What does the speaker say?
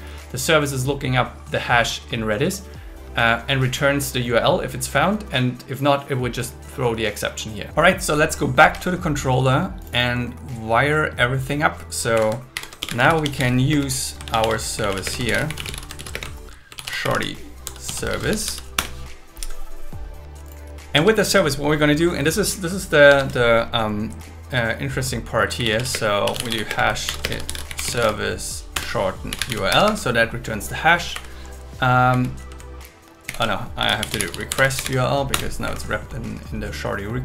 The service is looking up the hash in Redis and returns the URL if it's found, and if not, it would just throw the exception here. All right, so let's go back to the controller and wire everything up. So now we can use our service here, shorty service. And with the service, what we're going to do, and this is the interesting part here. So we do hash service shorten URL, so that returns the hash. Oh no, I have to do request URL because now it's wrapped in the shorty